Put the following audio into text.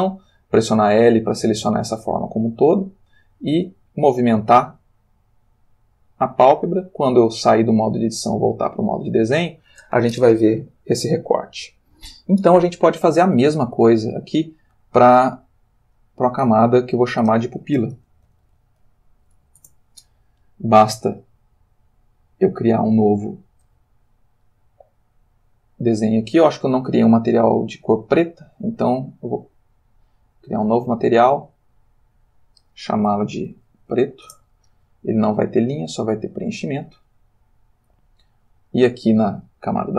pressionar L para selecionar essa forma como um todo e movimentar a pálpebra. Quando eu sair do modo de edição e voltar para o modo de desenho, a gente vai ver esse recorte. Então a gente pode fazer a mesma coisa aqui para a camada que eu vou chamar de pupila. Basta eu criar um novo desenho aqui. Eu acho que eu não criei um material de cor preta, então eu vou criar um novo material, chamá-lo de preto. Ele não vai ter linha, só vai ter preenchimento. E aqui na camada